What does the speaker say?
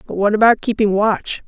But what about keeping watch?